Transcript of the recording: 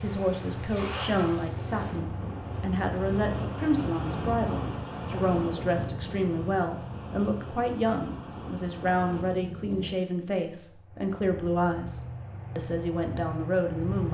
His horse's coat shone like satin, and had rosettes of crimson on his bridle. Jerome was dressed extremely well, and looked quite young, with his round, ruddy, clean-shaven face and clear blue eyes, as he went down the road in the moonlight.